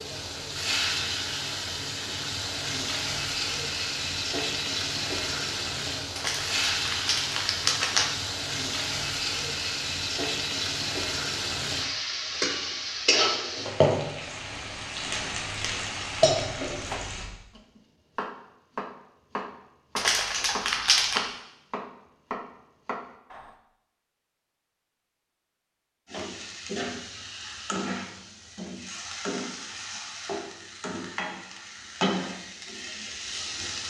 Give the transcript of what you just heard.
(no speech)